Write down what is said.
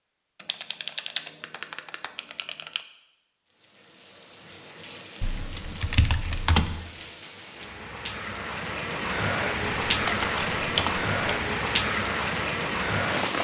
(no speech)